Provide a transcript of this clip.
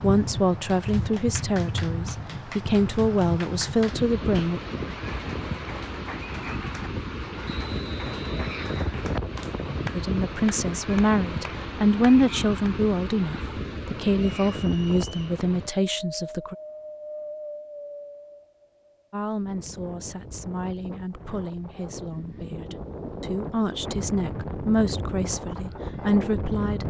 Once, while travelling through his territories, he came to a well that was filled to the brim with and the princess were married, and when their children grew old enough, the caliph often amused them with imitations of the Al-Mansur sat smiling and pulling his long beard. Two arched his neck most gracefully and replied,